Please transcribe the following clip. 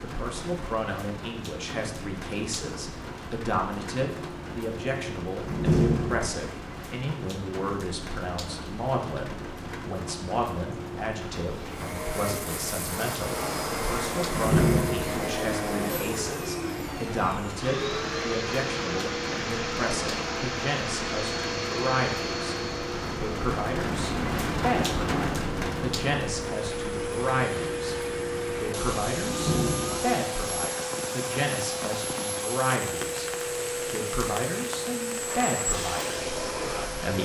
The personal pronoun in English has three cases: the dominative, the objectionable, and the impressive. In England, the word is pronounced maudlin, whence maudlin, adjective, pleasantly sentimental. The personal pronoun in English has three cases: the dominative, the objectionable, and the impressive. The genus has two varieties: good providers, bad providers. The genus has two varieties: good providers, bad providers. The genus has two varieties: good providers and bad providers.